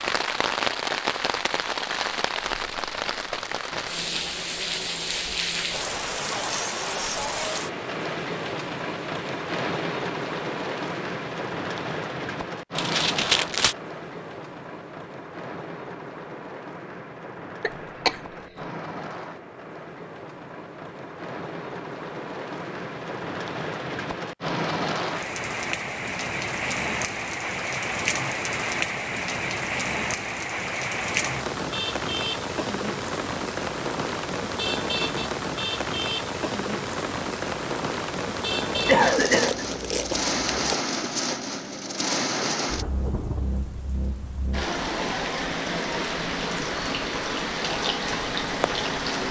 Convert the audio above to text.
Mhm. Mhm.